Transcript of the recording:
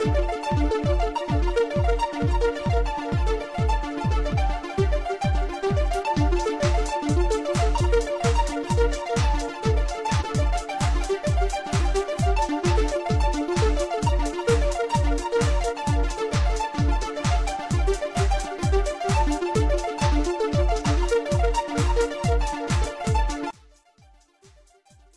(no speech)